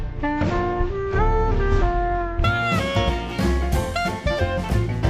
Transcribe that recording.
(no speech)